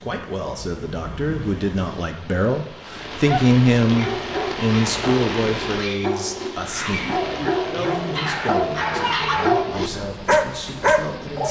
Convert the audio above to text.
"Quite well," said the doctor, who did not like Beryl, thinking him, in schoolboy phrase, a sneak. "No, just go, Mr. Beryl, yourself," and she felt that in